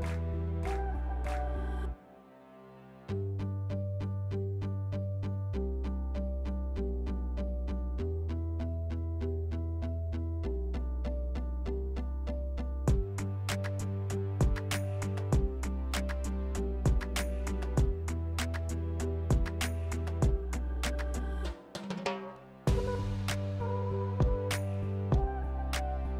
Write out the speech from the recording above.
(no speech)